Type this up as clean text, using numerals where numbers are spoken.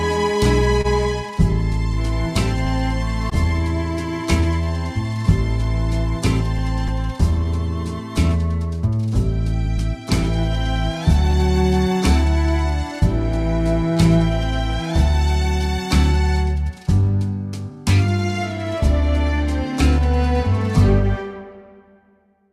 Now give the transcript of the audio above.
(no speech)